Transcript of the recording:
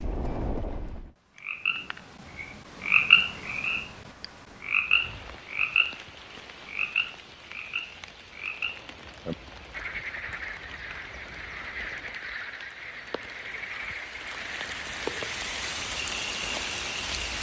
(no speech)